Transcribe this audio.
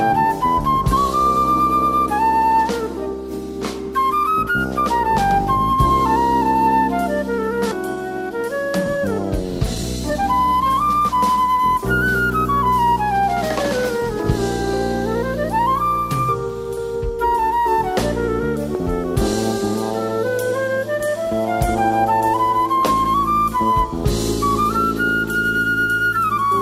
(no speech)